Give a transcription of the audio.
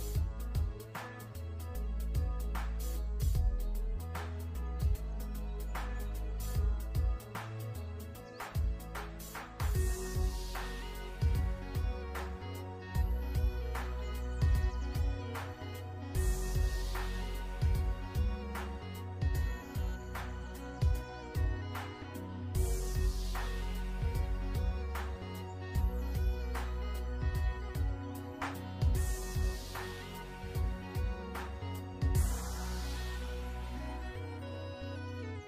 (no speech)